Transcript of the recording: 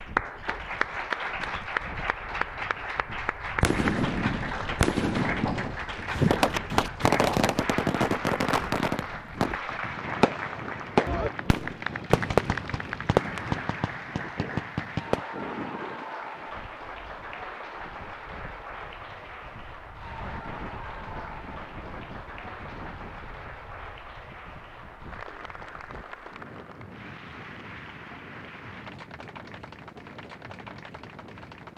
(no speech)